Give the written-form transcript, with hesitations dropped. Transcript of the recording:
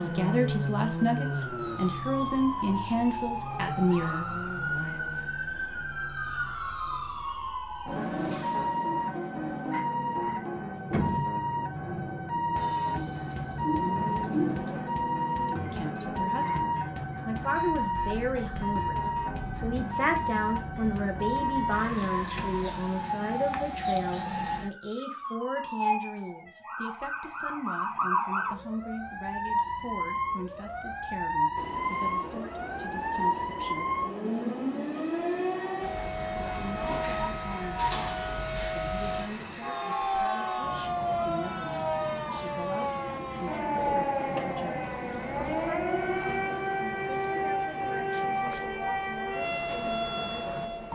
gathered his last nuggets and hurled them in handfuls at the mirror. It counts with her husbands. My father was very hungry, so he sat down under a baby banyan tree on the side of the trail and ate 4 tangerines. The effect of sudden wrath on some of the hungry, ragged horde who infested Caribou was of a sort to discount fiction.